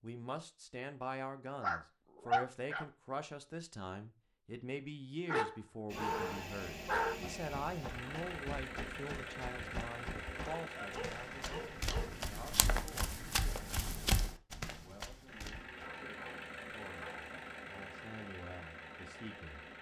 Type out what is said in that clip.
We must stand by our guns, for if they can crush us this time, it may be years before we can be heard. He said I had no right to fill the child's mind with falsehood. Samuel, the seeker,